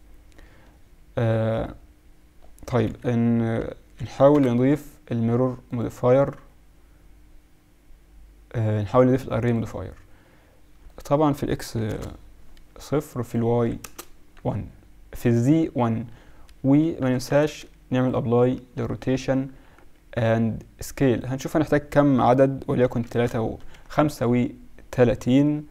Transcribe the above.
طيب نحاول نضيف الميرور موديفاير، نحاول نضيف الاري موديفاير. طبعا في الاكس 0 في الواي 1 في الزي 1، وما ننساش نعمل ابلاي للروتيشن اند سكيل. هنشوف هنحتاج كم عدد، وليكن 35